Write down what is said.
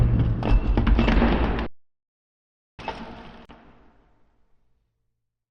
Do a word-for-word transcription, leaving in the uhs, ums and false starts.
(no speech)